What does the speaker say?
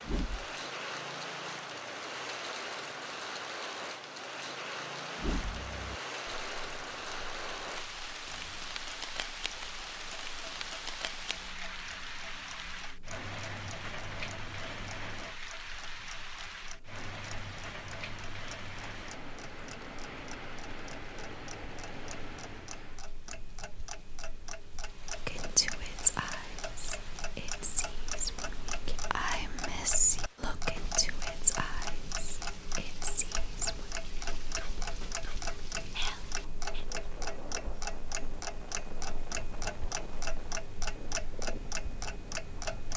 Into its eyes, it sees what we can. I miss you. Look into its eyes, it sees what we can.